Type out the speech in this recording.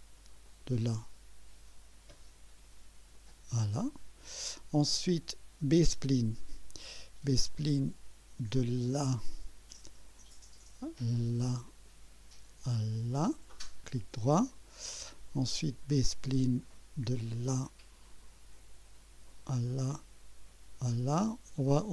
de là à là. Ensuite, B-spline de là à là, clic droit. Ensuite, B-spline de là à là à là. On va